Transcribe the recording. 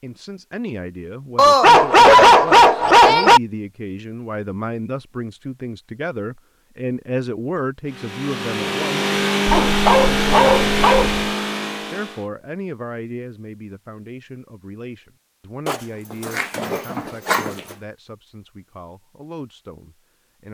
And since any idea, whether may be the occasion why the mind thus brings two things together, and as it were, takes a view of them at once. Therefore, any of our ideas may be the foundation of relation. One of the ideas is the complex one of that substance we call a lodestone.